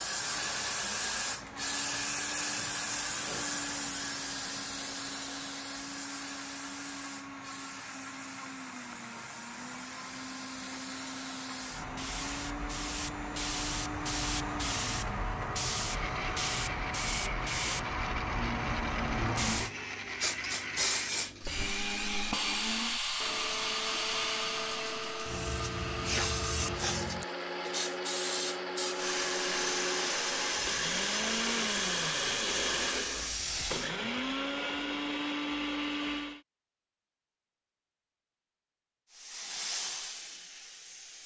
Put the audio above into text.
(no speech)